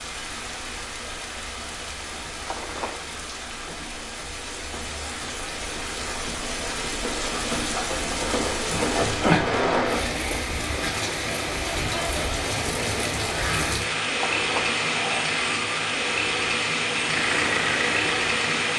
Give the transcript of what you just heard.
(no speech)